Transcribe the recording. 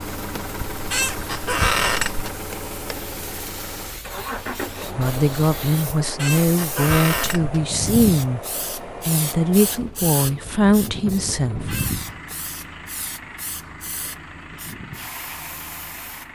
But the goblin was nowhere to be seen, and the little boy found himself